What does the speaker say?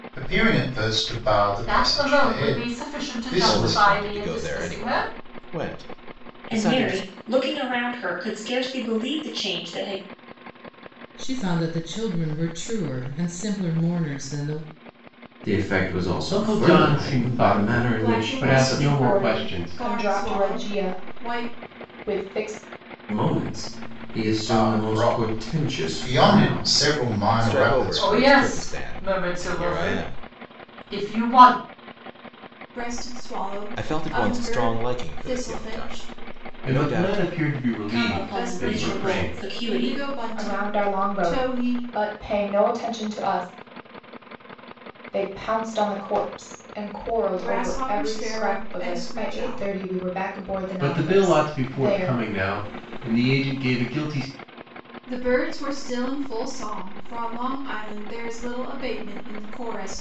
appearing at first to bar the passage ahead. Would be sufficient to justify me in dismissing her. What? And Mary, looking around her, could scarcely believe the change that had... She found that the children were truer and simpler mourners than the effect was also Uncle John seemed about a manner in which would ask no more questions. Dropped Regia, white with fixed moments. He assumed the most portentous. Beyond him, several minor rapids. Oh yes, murmured Silver. If you want. Breast and swallowed. I felt at once a strong liking for this young Dutch. And no doubt appeared to be relieved that you were brave. Acuity around our longbow, but paying no attention to us. They pounced on the corpse and quarreled over every scrap of it. By 8:30 we were back aboard the Nautilus. But the bill ought to be forthcoming now, and the agent gave a guilty... The birds were still in full song, for on Long Island there is little abatement in the chorus.